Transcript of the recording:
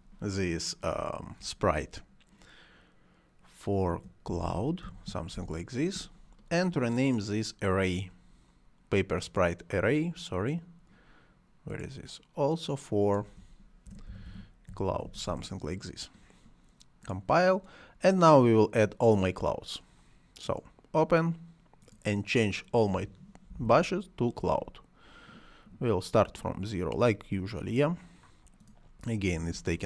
this sprite for cloud, something like this, and rename this array, paper sprite array, sorry, where is this? Also for cloud, something like this. Compile, and now we will add all my clouds. So open and change all my bushes to cloud. We'll start from 0 like usually, yeah. Again, it's taking